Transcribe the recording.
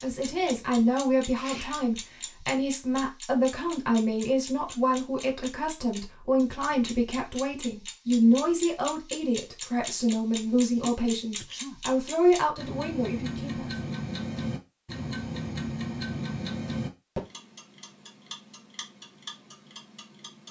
As it is, I know we are behind time, and the Count, I mean, is not one who is accustomed or inclined to be kept waiting." "You noisy old idiot!" cried Sir Norman, losing all patience. "I will throw you out of the window if you keep on."